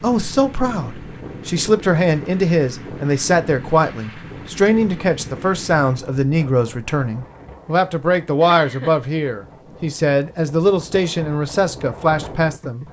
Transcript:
I was so proud." She slipped her hand into his, and they sat there quietly, straining to catch the first sounds of the negroes returning. "We'll have to break the wires above here," he said, as the little station in Reseca flashed past them.